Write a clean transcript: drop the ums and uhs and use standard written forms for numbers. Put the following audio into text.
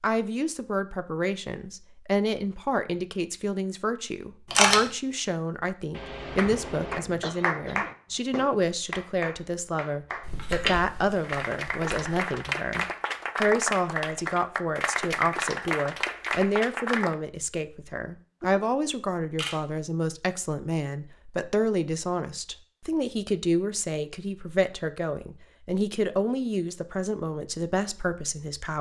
I've used the word preparations, and it in part indicates Fielding's virtue, a virtue shown, I think, in this book as much as anywhere. She did not wish to declare to this lover that that other lover was as nothing to her. Harry saw her as he got forwards to an opposite door, and there for the moment escaped with her. I have always regarded your father as a most excellent man, but thoroughly dishonest. Nothing that he could do or say could he prevent her going, and he could only use the present moment to the best purpose in his power.